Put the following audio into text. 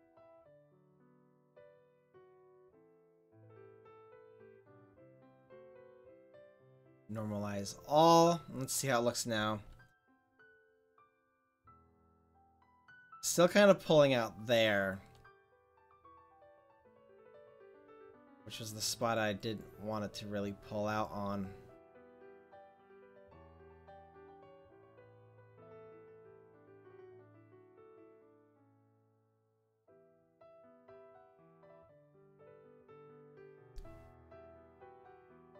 Normalize all. Let's see how it looks now. Still kind of pulling out there. Which was the spot I didn't want it to really pull out on.